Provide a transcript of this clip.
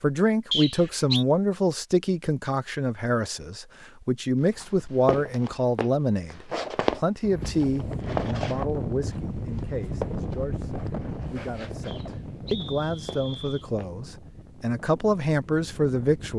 For drink, we took some wonderful sticky concoction of Harris's, which you mixed with water and called lemonade. Plenty of tea and a bottle of whiskey in case, as George said, we got a scent. Big Gladstone for the clothes, and a couple of hampers for the victuals.